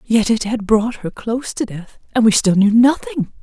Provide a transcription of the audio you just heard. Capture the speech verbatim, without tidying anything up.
Yet it had brought her close to death, and we still knew nothing.